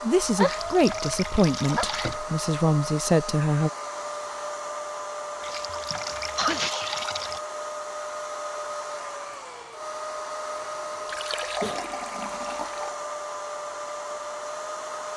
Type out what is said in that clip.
"This is a great disappointment," Mrs. Romsey said to her husband.